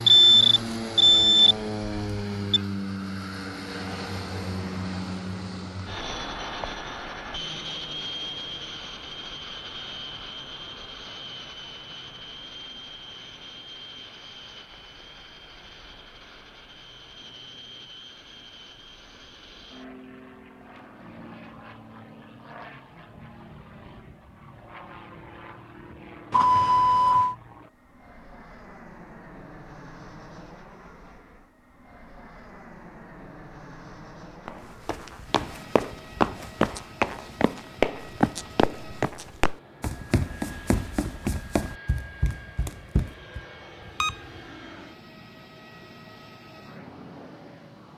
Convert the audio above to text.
(no speech)